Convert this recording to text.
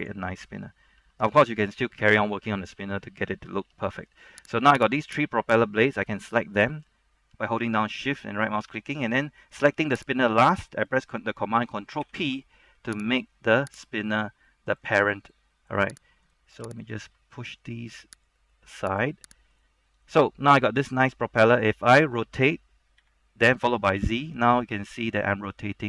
a nice spinner. Of course, you can still carry on working on the spinner to get it to look perfect. So now I got these 3 propeller blades. I can select them by holding down Shift and right mouse clicking, and then selecting the spinner last, I press the command Control P to make the spinner the parent. Alright, so let me just push these aside. So now I got this nice propeller. If I rotate, then followed by Z, now you can see that I'm rotating